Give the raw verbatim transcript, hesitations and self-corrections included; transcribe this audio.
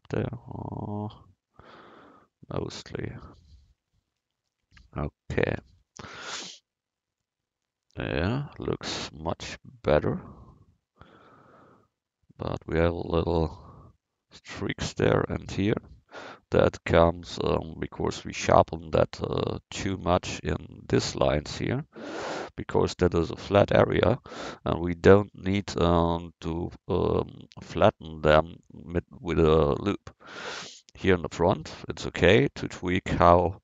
there are mostly. Okay. Yeah, looks much better. But we have little streaks there and here. That comes um, because we sharpen that uh, too much in these lines here, because that is a flat area and we don't need um, to um, flatten them with a loop. Here in the front, it's okay to tweak how